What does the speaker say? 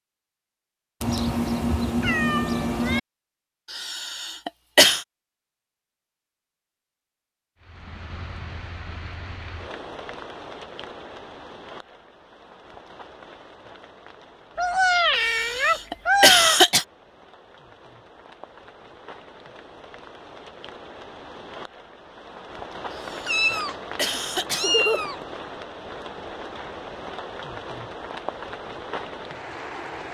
(no speech)